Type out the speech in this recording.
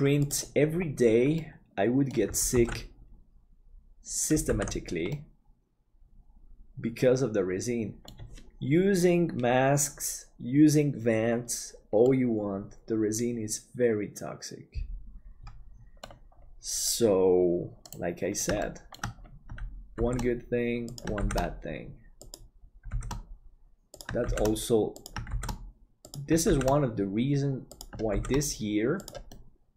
print every day, I would get sick systematically because of the resin. Using masks, using vents, all you want, the resin is very toxic. So, like I said, one good thing, one bad thing. That also, this is one of the reasons why this year